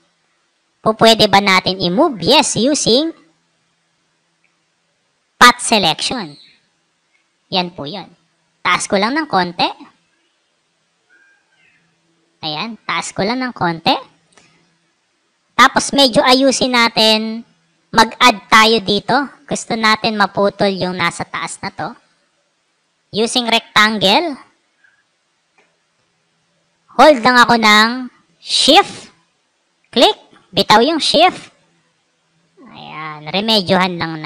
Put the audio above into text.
Pwede ba natin i-move? Yes, using path selection. Yan po yun. Taas ko lang ng konti. Ayan, taas ko lang ng konti. Tapos medyo ayusin natin, mag-add tayo dito. Gusto natin maputol yung nasa taas na to. Using rectangle. Hold lang ako ng shift. Click. Bitaw yung shift. Ayan, remedyohan lang